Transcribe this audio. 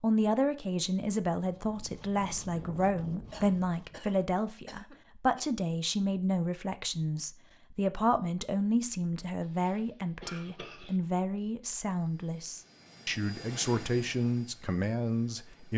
On the other occasion, Isabel had thought it less like Rome than like Philadelphia, but today she made no reflections. The apartment only seemed to her very empty and very soundless. Issued exhortations, commands,